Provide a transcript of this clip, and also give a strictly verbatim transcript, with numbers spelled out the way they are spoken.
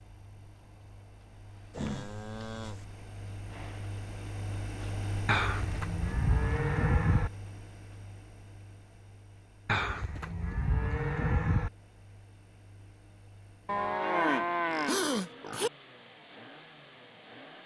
(no speech)